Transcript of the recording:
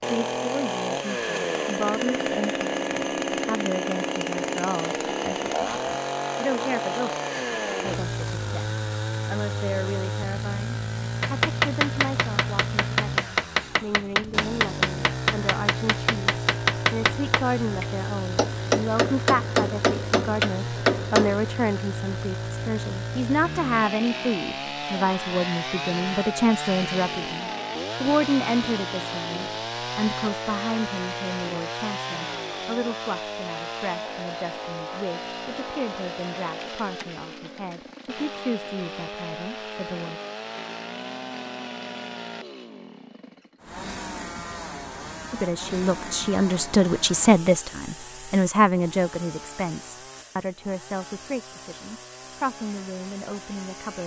Stay curious and trust boundaries and habit that prevent growth, especially you don't care for ghosts. My ghost is just dead. Unless they are really terrifying. I picture them to myself walking together, lingering lovingly under arching trees, in a sweet garden of their own, and welcomed back by their faithful gardener on their return from some brief excursion. "He's not to have any food," the vice warden was beginning, but the chancellor interrupted him. The warden entered at this moment, and close behind him came the lord chancellor, a little flushed and out of breath from the dust in his wig, which appeared to have been dragged partly off his head. "If you choose to use that title," said the warden. Stupid as she looked, she understood what she said this time, and was having a joke at his expense. Uttered to herself with great precision, crossing the room and opening a cupboard